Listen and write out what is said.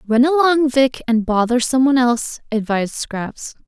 Run along, Vic, and bother someone else, advised Scraps.